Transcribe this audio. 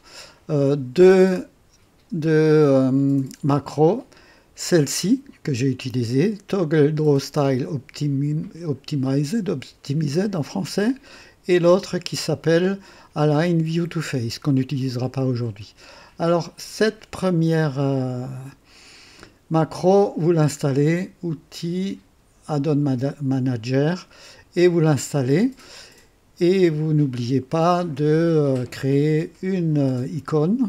deux macros, celle-ci que j'ai utilisée, Toggle Draw Style Optimized en français, et l'autre qui s'appelle Align View to Face, qu'on n'utilisera pas aujourd'hui. Alors cette première macro, vous l'installez, Outils, Add-on Manager, et vous l'installez. Et vous n'oubliez pas de créer une icône